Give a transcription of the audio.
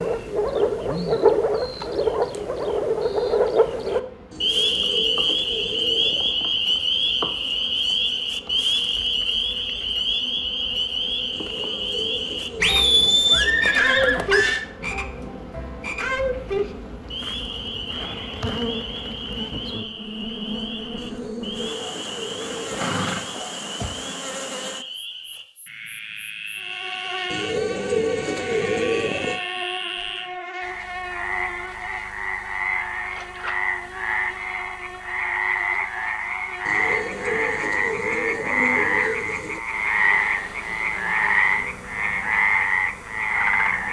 (no speech)